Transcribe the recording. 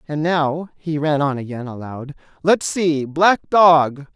And now, he ran on again aloud, let's see, black dog,